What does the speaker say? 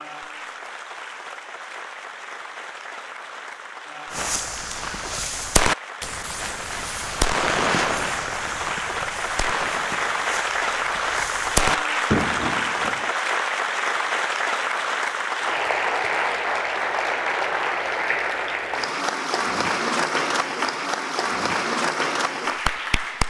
(no speech)